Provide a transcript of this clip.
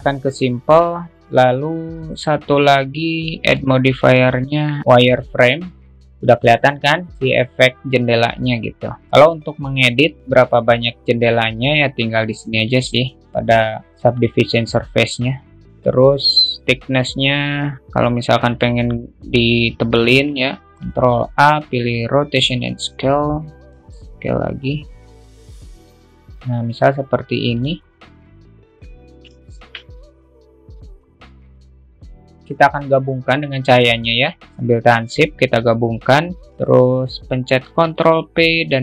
akan ke simple. Lalu satu lagi add modifiernya wireframe. Udah kelihatan kan si efek jendelanya gitu. Kalau untuk mengedit berapa banyak jendelanya ya tinggal di sini aja sih pada subdivision surface-nya. Terus thickness-nya kalau misalkan pengen ditebelin ya, Ctrl A, pilih rotation and scale. Scale lagi. Nah, misal seperti ini. Kita akan gabungkan dengan cahayanya ya, sambil tahan shift kita gabungkan, terus pencet Ctrl P dan